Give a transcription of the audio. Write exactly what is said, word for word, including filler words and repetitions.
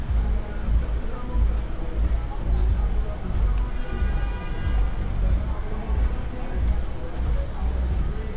(no speech)